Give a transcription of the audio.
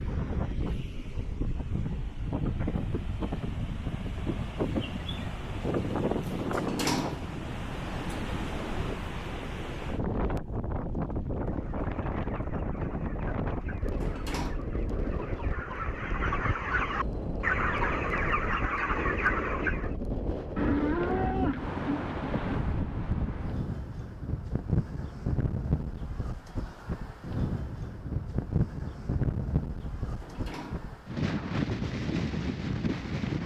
(no speech)